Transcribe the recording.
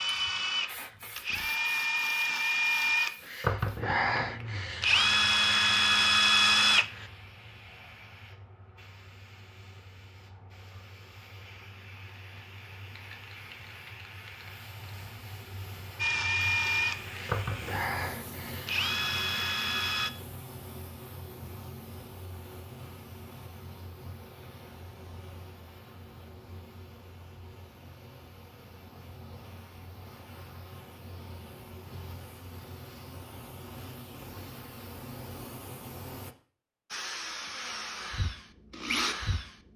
(no speech)